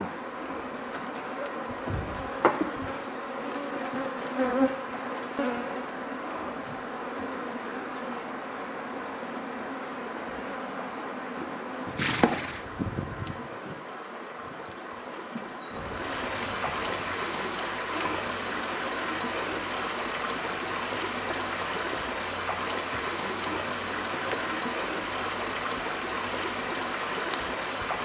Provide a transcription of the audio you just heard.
(no speech)